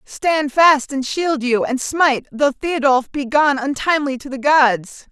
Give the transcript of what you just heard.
Stand fast and shield you, and smite, though Theodulf be gone untimely to the gods.